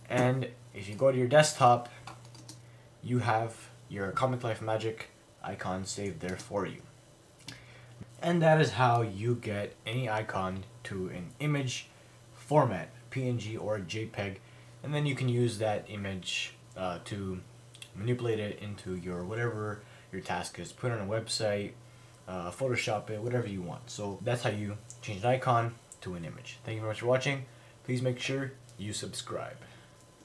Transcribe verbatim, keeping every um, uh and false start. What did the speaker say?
And if you go to your desktop, you have your Comic Life Magic icon saved there for you. And that is how you get any icon to an image format, P N G or JPEG, and then you can use that image uh, to manipulate it into your whatever your task is. Put it on a website, uh, Photoshop it, whatever you want. So that's how you change an icon to an image. Thank you very much for watching. Please make sure you subscribe.